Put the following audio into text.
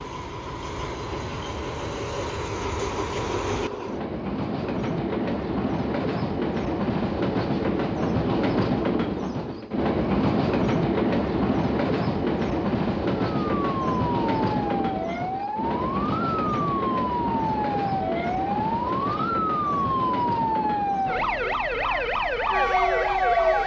(no speech)